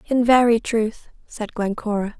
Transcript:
"In very truth," said Glencora,